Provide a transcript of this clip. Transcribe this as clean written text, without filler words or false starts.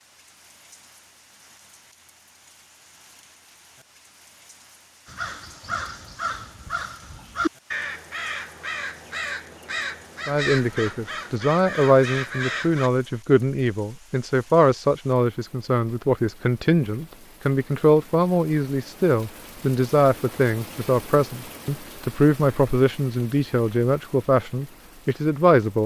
Bad indicators. Desire arising from the true knowledge of good and evil, insofar as such knowledge is concerned with what is contingent, can be controlled far more easily still than desire for things that are present. To prove my propositions in detailed geometrical fashion, it is advisable